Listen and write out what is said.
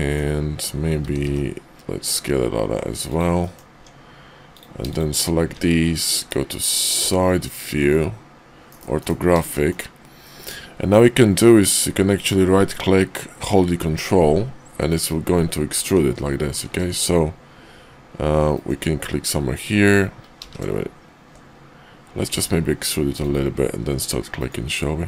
And maybe let's scale it out as well. And then select these, go to side view, orthographic. And now you can do is you can actually right click, hold the control, and it's going to extrude it like this, okay? So we can click somewhere here. Wait a minute. Let's just maybe extrude it a little bit and then start clicking, shall we?